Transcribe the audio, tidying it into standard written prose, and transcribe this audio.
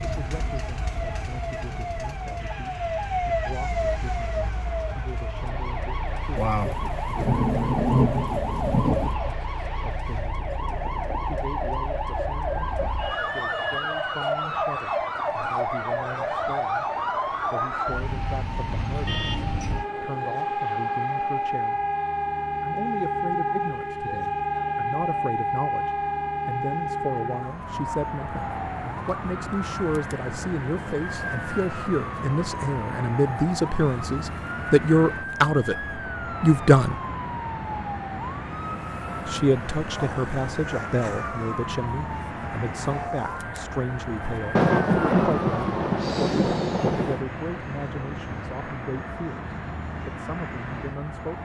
Wow. I'm only afraid of ignorance today. I'm not afraid of knowledge. And then, for a while, she said nothing. What makes me sure is that I see in your face and feel here, in this air and amid these appearances, that you're out of it. You've done. She had touched in her passage a bell near the chimney, and had sunk back, strangely pale. Quite right. Together great imaginations often great fears, but some of them have been unspoken.